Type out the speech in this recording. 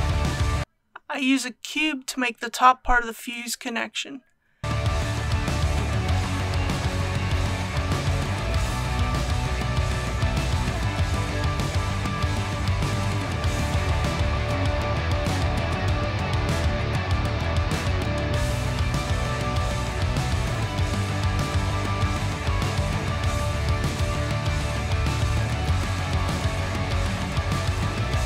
I use a cube to make the top part of the fuse connection.